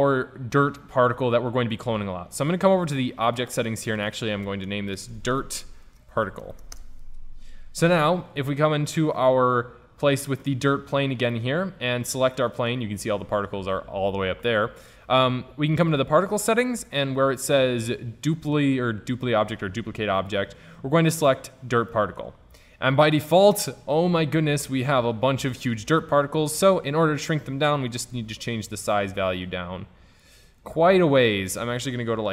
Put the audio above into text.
or dirt particle that we're going to be cloning a lot. So I'm going to come over to the object settings here, and actually I'm going to name this dirt particle. So now, if we come into our place with the dirt plane again here, and select our plane, you can see all the particles are all the way up there. We can come into the particle settings, and where it says duplicate object, we're going to select dirt particle. And by default, oh my goodness, we have a bunch of huge dirt particles. So in order to shrink them down, we just need to change the size value down quite a ways. I'm actually going to go to like